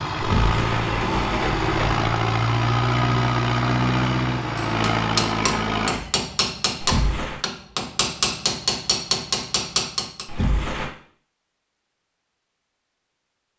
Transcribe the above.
(no speech)